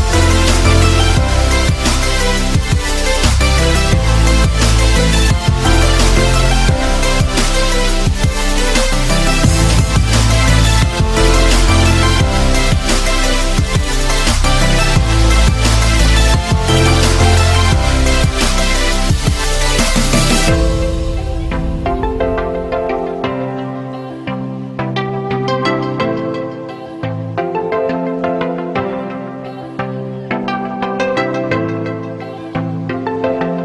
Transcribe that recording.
(no speech)